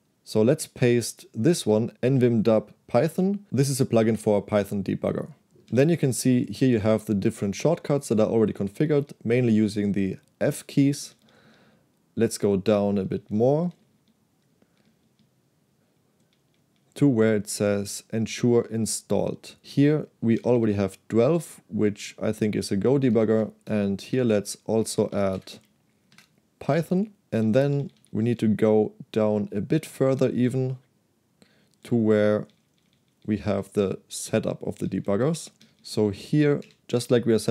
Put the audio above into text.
So let's paste this one, nvim-dub Python. This is a plugin for a Python debugger. Then you can see here you have the different shortcuts that are already configured, mainly using the F keys. Let's go down a bit more to where it says ensure installed. Here we already have Dwelv, which I think is a Go debugger, and here let's also add Python, and then we need to go down a bit further even to where we have the setup of the debuggers. So here, just like we are